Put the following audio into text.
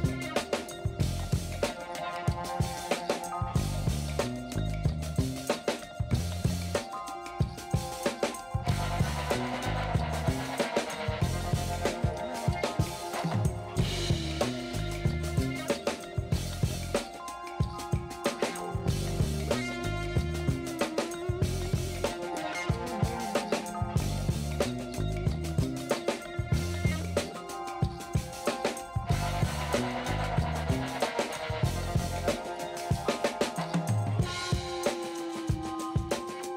(no speech)